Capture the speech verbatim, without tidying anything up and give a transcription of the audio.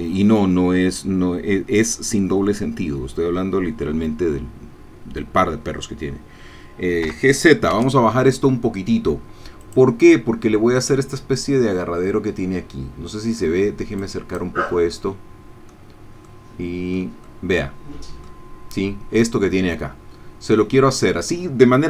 Y no, no es, no es, es sin doble sentido. Estoy hablando literalmente del, del par de perros que tiene. Eh, G Z, vamos a bajar esto un poquitito. ¿Por qué? Porque le voy a hacer esta especie de agarradero que tiene aquí. No sé si se ve, déjeme acercar un poco esto. Y vea, ¿sí? Esto que tiene acá. Se lo quiero hacer así de manera